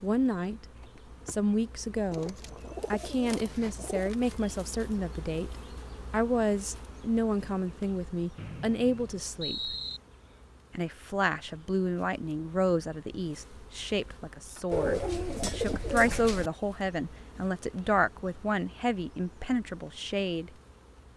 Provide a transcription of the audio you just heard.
One night, some weeks ago, I can, if necessary, make myself certain of the date, I was, no uncommon thing with me, unable to sleep. And a flash of blue lightning rose out of the east, shaped like a sword. It shook thrice over the whole heaven, and left it dark with one heavy, impenetrable shade.